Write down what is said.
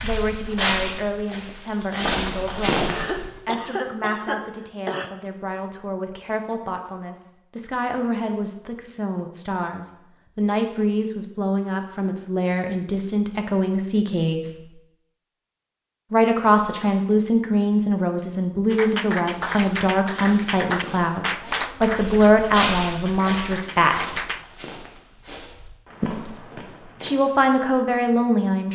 They were to be married early in September in Angola. Estabrook mapped out the details of their bridal tour with careful thoughtfulness. The sky overhead was thick sown with stars. The night breeze was blowing up from its lair in distant, echoing sea caves. Right across the translucent greens and roses and blues of the west hung a dark, unsightly cloud, like the blurred outline of a monstrous bat. She will find the cove very lonely, I am